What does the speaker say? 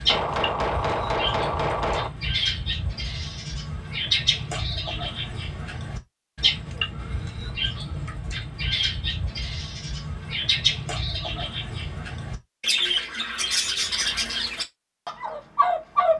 (no speech)